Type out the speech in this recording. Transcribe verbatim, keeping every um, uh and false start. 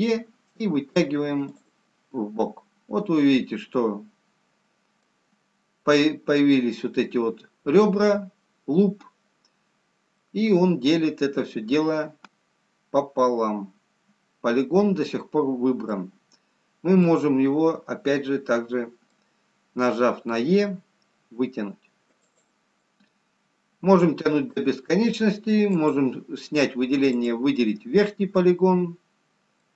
Е и вытягиваем в бок. Вот вы видите, что появились вот эти вот ребра, луп, и он делит это все дело пополам. Полигон до сих пор выбран. Мы можем его опять же также, нажав на Е, вытянуть. Можем тянуть до бесконечности, можем снять выделение, выделить верхний полигон,